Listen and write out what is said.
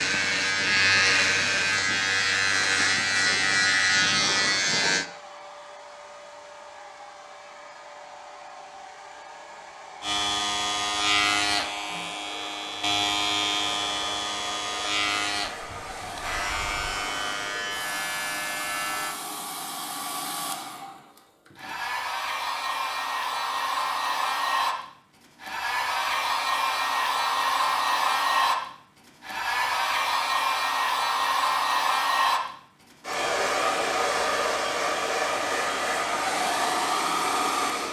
(no speech)